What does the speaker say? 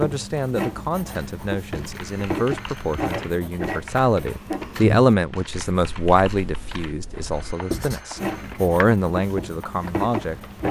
Understand that the content of notions is in inverse proportion to their universality. The element which is the most widely diffused is also the thinnest. Or, in the language of the common logic,